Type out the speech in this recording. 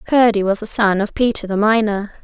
Curdie was the son of Peter the Miner.